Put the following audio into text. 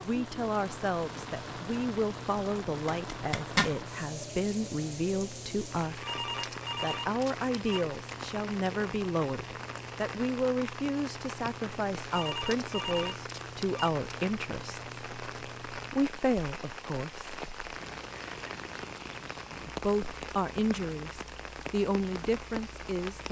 We tell ourselves that we will follow the light as it has been revealed to us, that our ideals shall never be lowered, that we will refuse to sacrifice our principles to our interests. We fail, of course. Both are injuries. The only difference is